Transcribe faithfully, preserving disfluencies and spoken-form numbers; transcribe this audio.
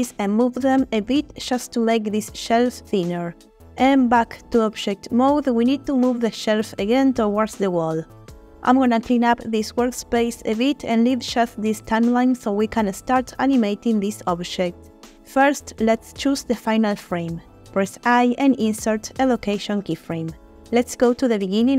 and move them a bit just to make this shelf thinner. And back to object mode, we need to move the shelf again towards the wall. I'm gonna clean up this workspace a bit and leave just this timeline so we can start animating this object. First, let's choose the final frame. Press I and insert a location keyframe. Let's go to the beginning